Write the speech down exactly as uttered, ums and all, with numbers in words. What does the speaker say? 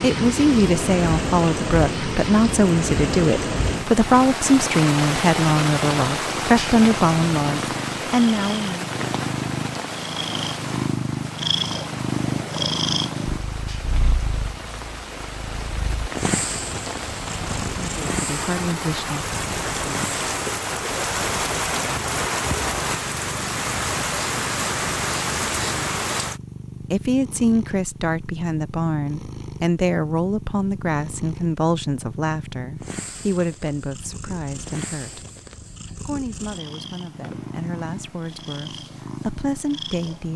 It was easy to say I'll follow the brook, but not so easy to do it, for the frolicsome stream went headlong over rock, crushed under fallen logs, and now hardly wished If he had seen Chris dart behind the barn, and there roll upon the grass in convulsions of laughter, he would have been both surprised and hurt. Corny's mother was one of them, and her last words were, "A pleasant day, dear."